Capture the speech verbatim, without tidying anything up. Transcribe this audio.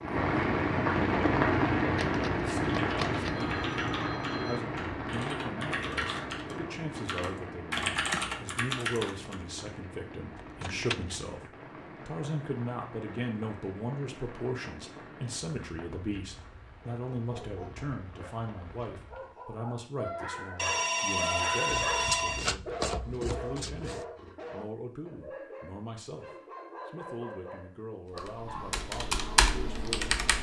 The chances are that they were not, as Nebel rose from his second victim and shook himself. Tarzan could not but again note the wondrous proportions and symmetry of the beast. Not only must I return to find my wife, but I must right this wrong. You are not dead, nor the lieutenant, nor O'Toole, nor myself. Smith Oldwick and the girl were aroused by the father to his